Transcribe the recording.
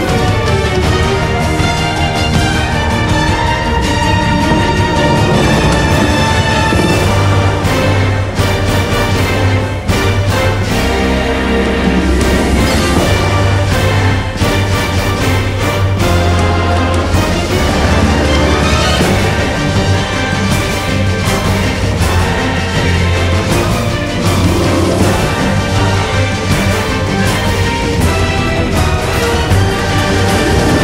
(no speech)